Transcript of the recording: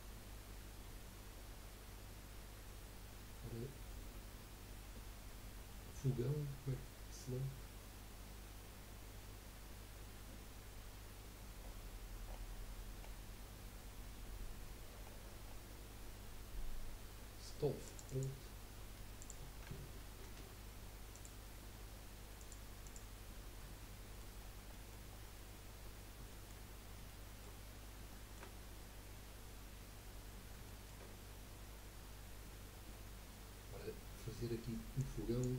Fogão, como é que se lembra? Stolf, pronto. Agora fazer aqui um fogão.